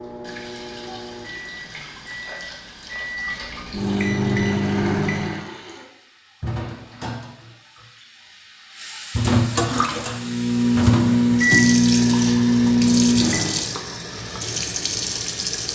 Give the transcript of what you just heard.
(no speech)